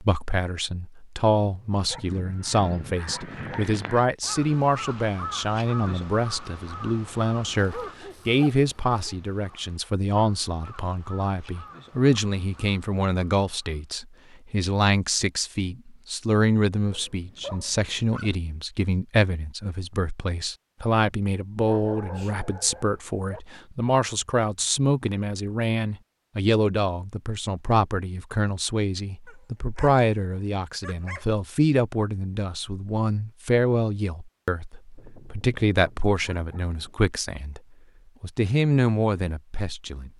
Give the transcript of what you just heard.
Buck Patterson, tall, muscular, and solemn-faced, with his bright city marshal badge shining on the breast of his blue flannel shirt, gave his posse directions for the onslaught upon Calliope. Originally he came from one of the Gulf states, his lank 6 feet, slurring rhythm of speech, and sectional idioms giving evidence of his birthplace. Calliope made a bold and rapid spurt for it, the marshal's crowd smoking him as he ran. A yellow dog, the personal property of Colonel Swayze, the proprietor of the Occidental, fell feet upward in the dust with one farewell yelp. Earth, particularly that portion of it known as quicksand, was to him no more than a pestilent,